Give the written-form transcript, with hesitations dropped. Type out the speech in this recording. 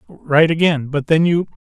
right again. But then you